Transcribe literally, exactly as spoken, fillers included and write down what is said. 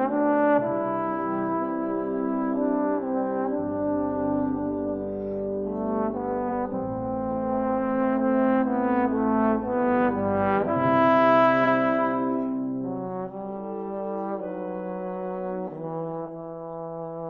(no speech)